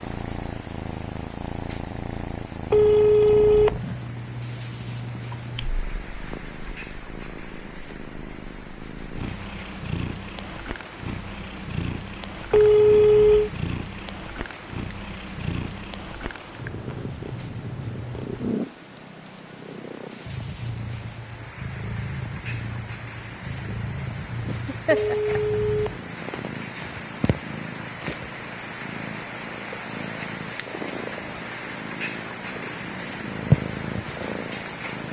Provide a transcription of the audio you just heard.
(no speech)